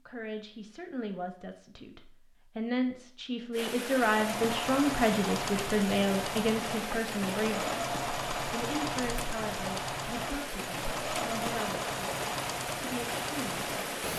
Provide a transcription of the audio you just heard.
courage he certainly was destitute, and thence chiefly is derived the strong prejudice which prevailed against his personal bravery, an inference, however, which most people, and generally, to be extremely